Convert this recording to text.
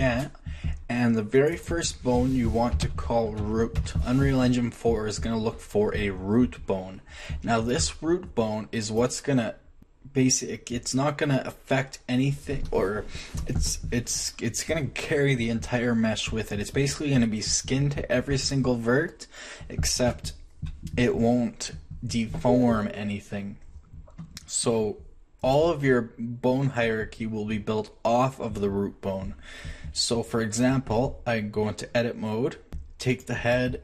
And the very first bone you want to call root. Unreal Engine 4 is going to look for a root bone. Now this root bone is what's going to it's not going to affect anything, or it's going to carry the entire mesh with it. It's basically going to be skinned to every single vert, except it won't deform anything. So all of your bone hierarchy will be built off of the root bone. So for example, I go into edit mode, take the head